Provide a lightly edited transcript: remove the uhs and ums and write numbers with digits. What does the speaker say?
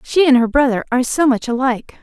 She and her brother are so much alike.